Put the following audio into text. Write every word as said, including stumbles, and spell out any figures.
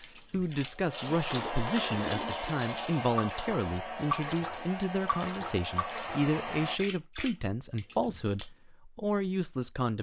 who discussed Russia's position at the time, involuntarily introduced into their conversation either a shade of pretense and falsehood or useless condemnation.